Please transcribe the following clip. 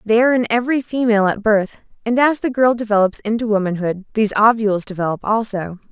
They are in every female at birth, and as the girl develops into womanhood, these ovules develop also.